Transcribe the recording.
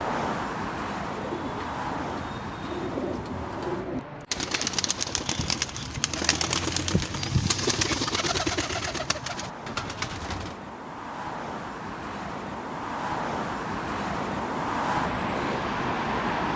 (no speech)